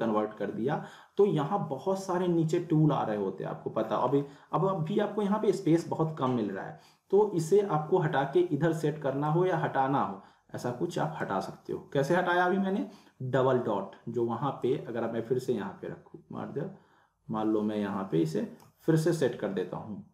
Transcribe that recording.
Convert कर दिया, तो यहाँ बहुत सारे नीचे टूल आ रहे होते हैं, आपको पता। अब भी आपको यहाँ पे स्पेस बहुत कम मिल रहा है, तो इसे आपको हटा के इधर सेट करना हो या हटाना हो, ऐसा कुछ आप हटा सकते हो। कैसे हटाया अभी मैंने, डबल डॉट जो वहाँ पे, अगर मैं फिर से यहाँ पे रखूँ, मान लो मैं यहाँ पे इसे फिर से सेट कर देता हूँ,